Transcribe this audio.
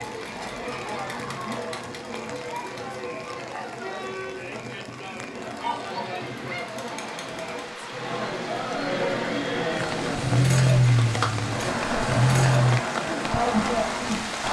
(no speech)